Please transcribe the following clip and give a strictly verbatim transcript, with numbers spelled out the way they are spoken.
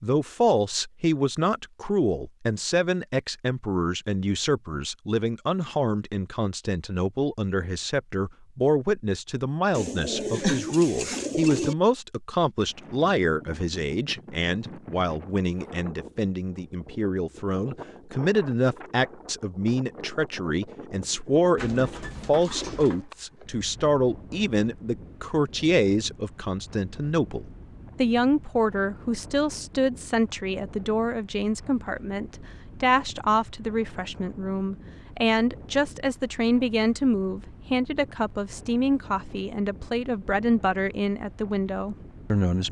Though false, he was not cruel, and seven ex-emperors and usurpers, living unharmed in Constantinople under his scepter, bore witness to the mildness of his rule. He was the most accomplished liar of his age, and, while winning and defending the imperial throne, committed enough acts of mean treachery and swore enough false oaths to startle even the courtiers of Constantinople. The young porter, who still stood sentry at the door of Jane's compartment, dashed off to the refreshment room, and, just as the train began to move, handed a cup of steaming coffee and a plate of bread and butter in at the window. Known as